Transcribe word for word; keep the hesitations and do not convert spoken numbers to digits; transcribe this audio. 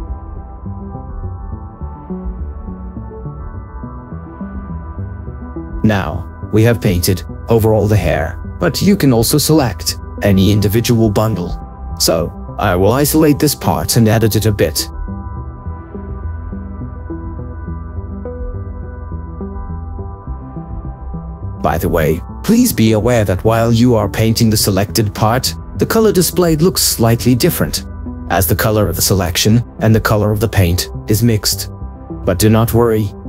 Now, we have painted over all the hair, but you can also select any individual bundle. So, I will isolate this part and edit it a bit. By the way, please be aware that while you are painting the selected part, the color displayed looks slightly different, as the color of the selection and the color of the paint is mixed. But do not worry,